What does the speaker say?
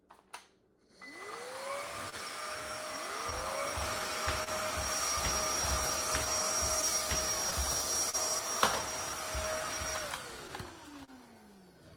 (no speech)